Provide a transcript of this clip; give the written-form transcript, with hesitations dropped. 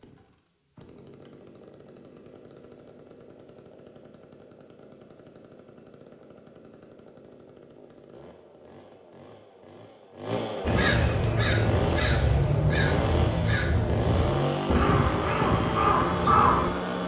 (no speech)